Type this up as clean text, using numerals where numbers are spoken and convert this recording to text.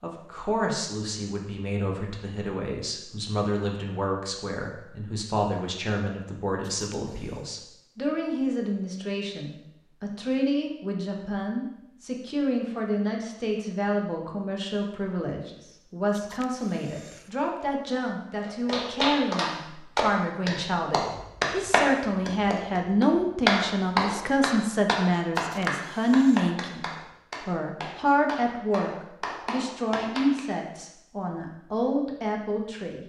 Of course Lucy would be made over to the Hideaways, whose mother lived in Warwick Square and whose father was chairman of the Board of Civil Appeals. During his administration, a treaty with Japan, securing for the United States valuable commercial privileges, was consummated. Drop that junk that you were carrying, Farmer Green shouted. He certainly had no intention of discussing such matters as honey making, or hard at work destroying insects on an old apple tree.